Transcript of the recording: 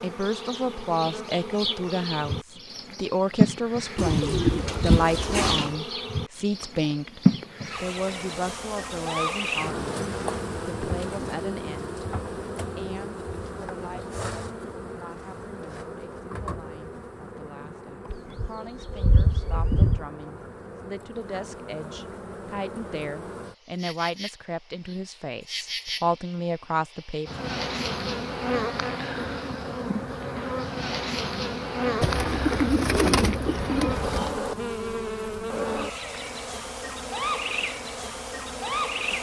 A burst of applause echoed through the house. The orchestra was playing, the lights were on, seats banked. There was the bustle of the rising audience. The play was at an end, and for the life of him, he could not have remembered a single line of the last act. Conning's fingers stopped the drumming, slid to the desk edge, tightened there, and a whiteness crept into his face, haltingly across the paper.